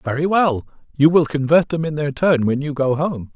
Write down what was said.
Very well. You will convert them in their turn when you go home.